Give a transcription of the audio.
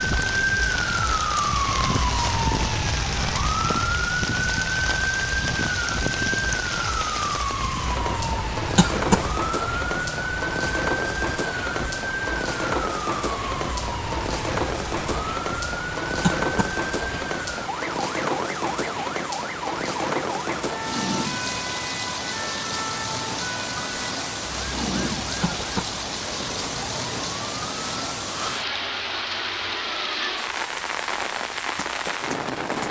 (no speech)